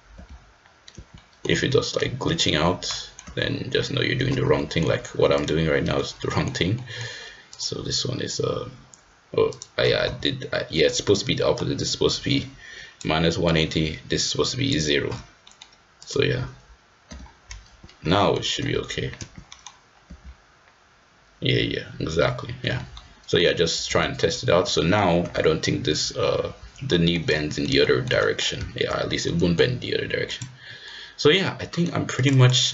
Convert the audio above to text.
If it's just like glitching out, then just know you're doing the wrong thing. Like what I'm doing right now is the wrong thing. So this one is it's supposed to be the opposite. This is supposed to be -180, this is supposed to be 0. So yeah, now it should be okay. Yeah, exactly. Yeah, so yeah, just try and test it out. So now I don't think this the knee bends in the other direction. Yeah, at least it won't bend in the other direction. So yeah, I think I'm pretty much